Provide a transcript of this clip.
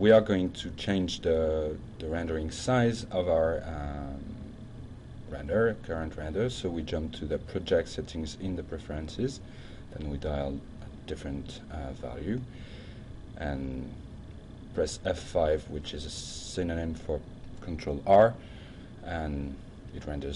We are going to change the rendering size of our current render. So we jump to the project settings in the preferences, then we dial a different value and press F5, which is a synonym for Control R, and it renders